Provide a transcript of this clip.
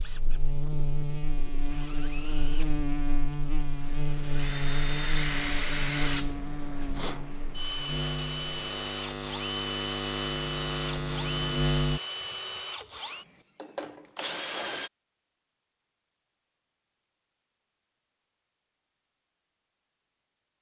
(no speech)